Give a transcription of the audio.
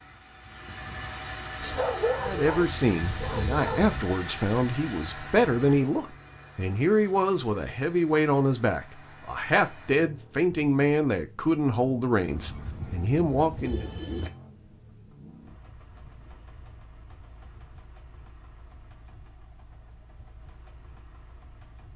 I'd ever seen, and I afterwards found he was better than he looked. And here he was with a heavy weight on his back, a half-dead, fainting man that couldn't hold the reins, and him walking...